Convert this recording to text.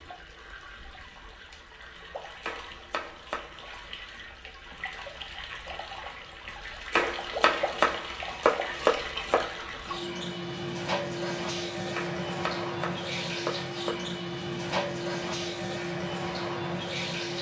(no speech)